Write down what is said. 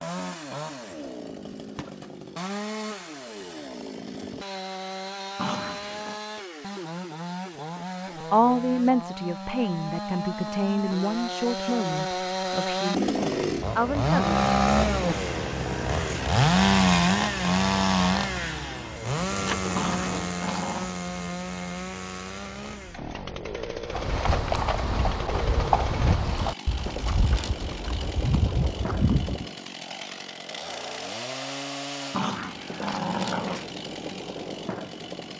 All the immensity of pain that can be contained in one short moment of human intelligence.